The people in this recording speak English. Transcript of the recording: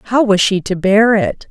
How was she to bear it?